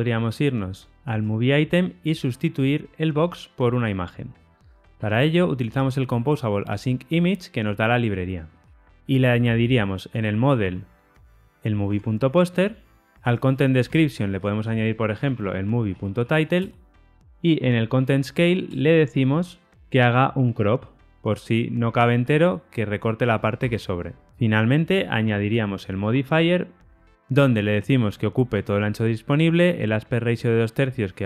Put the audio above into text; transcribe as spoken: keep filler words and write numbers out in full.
podríamos irnos al Movie Item y sustituir el box por una imagen. Para ello utilizamos el Composable Async Image que nos da la librería y le añadiríamos en el model el movie.poster, al content description le podemos añadir por ejemplo el movie.title y en el content scale le decimos que haga un crop, por si no cabe entero que recorte la parte que sobre. Finalmente añadiríamos el modifier donde le decimos que ocupe todo el ancho disponible, el aspect ratio de dos tercios que